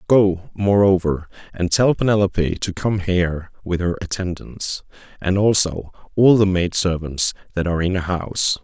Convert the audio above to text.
Go, moreover, and tell Penelope to come here with her attendants, and also all the maidservants that are in the house.